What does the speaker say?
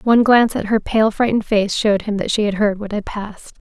One glance at her pale, frightened face showed him that she had heard what had passed.